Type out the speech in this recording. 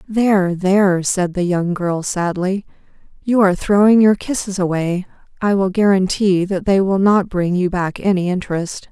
"There, there," said the young girl sadly. "You are throwing your kisses away. I will guarantee that they will not bring you back any interest."